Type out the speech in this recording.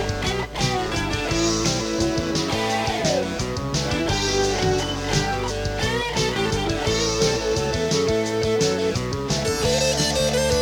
(no speech)